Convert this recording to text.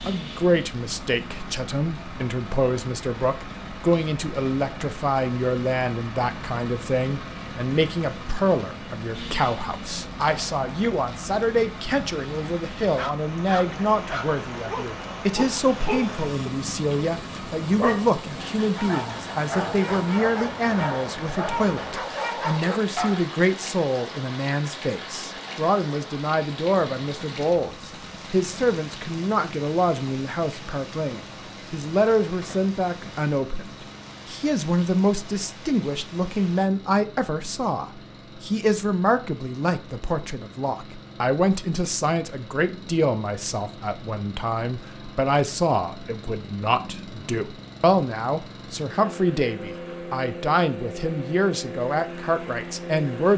"A great mistake, Chatham," interposed Mr. Brooke, "going into electrifying your land and that kind of thing, and making a parlor of your cow-house. I saw you on Saturday cantering over the hill on a nag not worthy of you. It is so painful in you, Celia, that you will look at human beings as if they were merely animals with a toilet, and never see the great soul in a man's face." Rawdon was denied the door by Mr. Bowles. His servants could not get a lodgment in the house at Park Lane. His letters were sent back unopened. "He is one of the most distinguished-looking men I ever saw. He is remarkably like the portrait of Locke. I went into science a great deal myself at one time, but I saw it would not do. Well now, Sir Humphrey Davy. I dined with him years ago at Cartwright's, and word